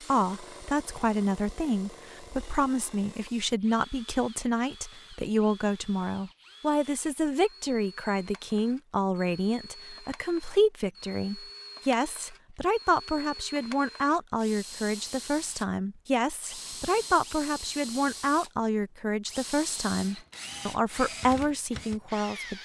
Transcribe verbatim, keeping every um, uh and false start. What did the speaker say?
Ah, that's quite another thing. But promise me, if you should not be killed tonight, that you will go tomorrow." "Why, this is a victory," cried the king, all radiant. "A complete victory." "Yes, but I thought perhaps you had worn out all your courage the first time." "Yes, but I thought perhaps you had worn out all your courage the first time." "You are forever seeking quarrels with